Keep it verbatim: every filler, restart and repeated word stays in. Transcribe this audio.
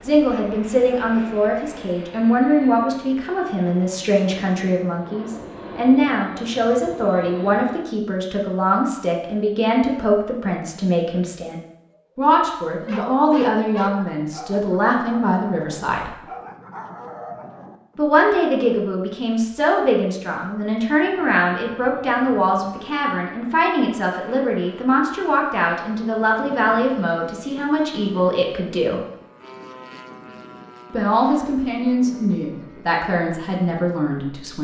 Zingle had been sitting on the floor of his cage and wondering what was to become of him in this strange country of monkeys. And now, to show his authority, one of the keepers took a long stick and began to poke the prince to make him stand. Rochford and all the other young men stood laughing by the riverside. But one day the Gigaboo became so big and strong that in turning around it broke down the walls of the cavern, and finding itself at liberty, the monster walked out into the lovely Valley of Mo to see how much evil it could do. But all his companions knew that Clarence had never learned to swim.